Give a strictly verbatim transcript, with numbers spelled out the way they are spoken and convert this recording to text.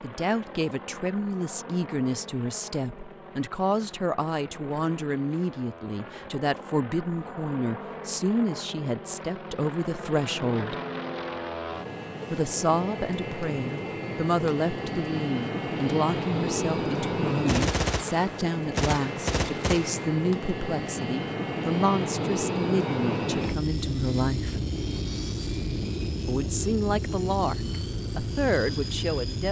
The doubt gave a tremulous eagerness to her step, and caused her eye to wander immediately to that forbidden corner soon as she had stepped over the threshold. With a sob and a prayer, the mother left the room, and locking herself into her room, sat down at last to face the new perplexity, the monstrous enigma which had come into her life. It would sing like the lark, a third would show a